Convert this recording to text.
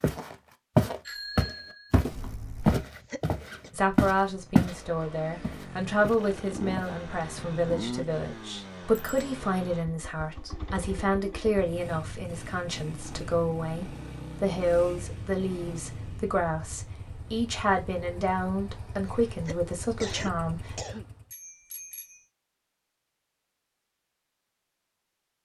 His apparatus being stored there, and travel with his mill and press from village to village. But could he find it in his heart, as he found it clearly enough in his conscience, to go away? The hills, the leaves, the grass, each had been endowed and quickened with a subtle charm